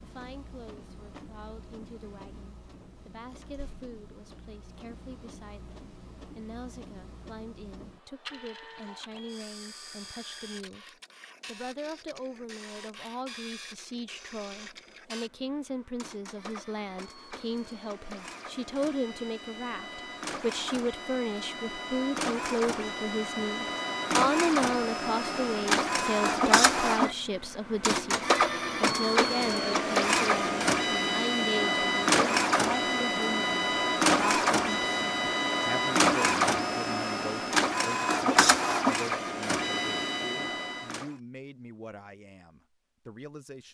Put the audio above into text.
Fine clothes were plowed into the wagon. The basket of food was placed carefully beside them, and Nausicaa climbed in, took the whip and shiny reins, and touched the mules. The brother of the overlord of all Greece besieged Troy, and the kings and princes of his land came to help him. She told him to make a raft, which she would furnish with food and clothing for his needs. On and on across the waves sailed dark-browed ships of Odysseus, until again they came to land, and 9 days were they lived far from the homeland across the deep sea. After the day, you made me what I am. The realization